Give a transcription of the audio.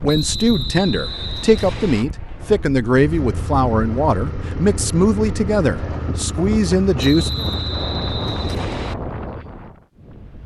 When stewed tender, take up the meat, thicken the gravy with flour and water, mix smoothly together, squeeze in the juice.